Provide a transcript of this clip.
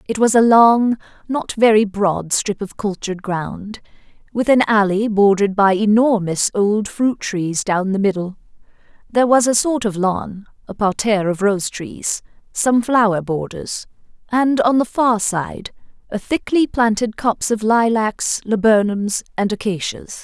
It was a long, not very broad strip of cultured ground, with an alley bordered by enormous old fruit trees down the middle. There was a sort of lawn, a parterre of rose trees, some flower borders, and on the far side, a thickly planted copse of lilacs, laburnums, and acacias.